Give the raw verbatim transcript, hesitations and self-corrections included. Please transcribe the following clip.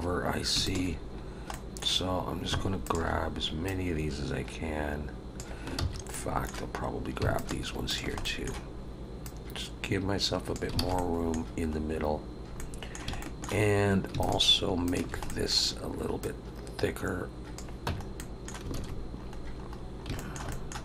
whatever I see. So I'm just gonna grab as many of these as I can. In fact, I'll probably grab these ones here too. Just give myself a bit more room in the middle, and also make this a little bit thicker.